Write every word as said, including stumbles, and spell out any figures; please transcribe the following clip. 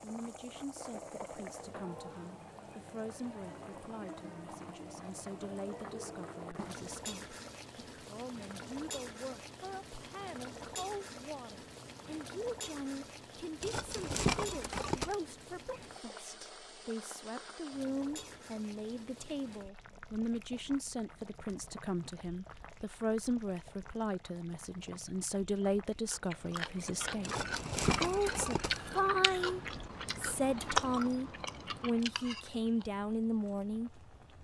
When the magician said for the priest to come to him, the frozen breath replied to the messengers and so delayed the discovery of his escape. Come and do the work for a pan of cold water. And you, Johnny, can get some potatoes to roast for breakfast. They swept the room and laid the table. When the magician sent for the prince to come to him, the frozen breath replied to the messengers and so delayed the discovery of his escape. Oh, it's fine, said Tommy when he came down in the morning.